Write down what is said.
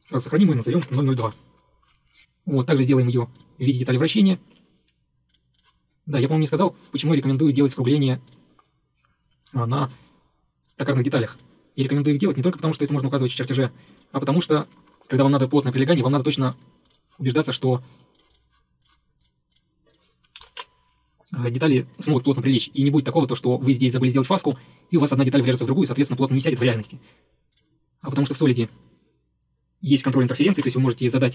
Сразу сохраним и назовем 002. Вот, также сделаем ее в виде детали вращения. Да, я, по-моему, не сказал, почему я рекомендую делать скругление на токарных деталях. Я рекомендую их делать не только потому, что это можно указывать в чертеже, а потому что, когда вам надо плотное прилегание, вам надо точно убеждаться, что детали смогут плотно прилечь. И не будет такого, что вы здесь забыли сделать фаску, и у вас одна деталь врежется в другую, и, соответственно, плотно не сядет в реальности. А потому что в Solid есть контроль интерференции, то есть вы можете задать